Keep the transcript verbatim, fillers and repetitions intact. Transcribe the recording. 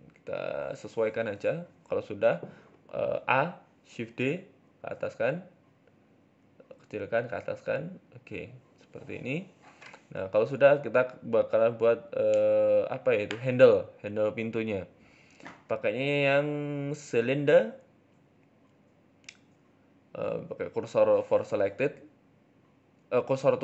Kita sesuaikan aja. Kalau sudah uh, A, Shift D, ke ataskan, kecilkan, ke ataskan. Oke, seperti ini. Nah, kalau sudah, kita bakalan buat uh, apa ya itu handle, handle pintunya. Pakainya yang silinder, uh, pakai kursor for selected, uh, kursor